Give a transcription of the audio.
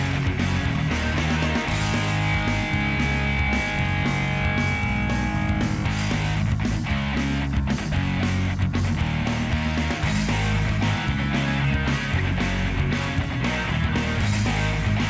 (no speech)